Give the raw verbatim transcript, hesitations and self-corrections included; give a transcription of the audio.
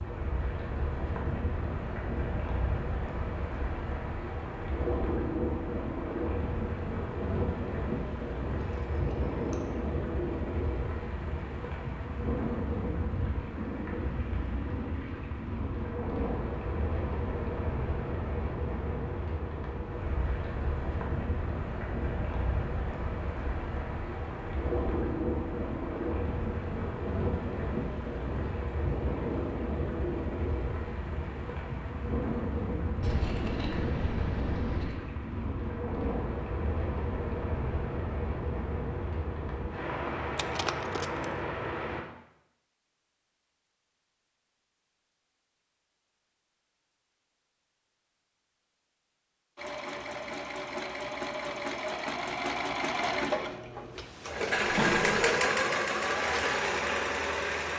(no speech)